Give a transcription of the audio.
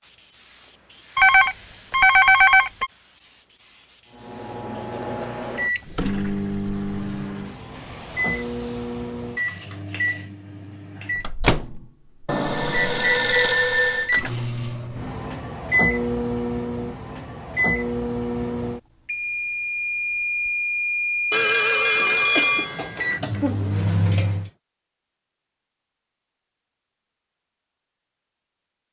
(no speech)